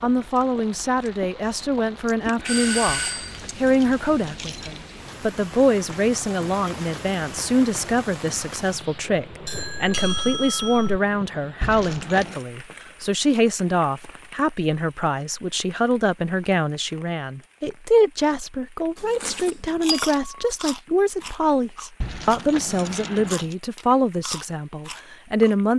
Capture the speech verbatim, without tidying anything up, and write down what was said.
On the following Saturday, Esther went for an afternoon walk, carrying her Kodak with her. But the boys racing along in advance soon discovered this successful trick and completely swarmed around her, howling dreadfully. So she hastened off, happy in her prize, which she huddled up in her gown as she ran. "It did, Jasper. Go right straight down in the grass, just like yours and Polly's." Thought themselves at liberty to follow this example, and in a month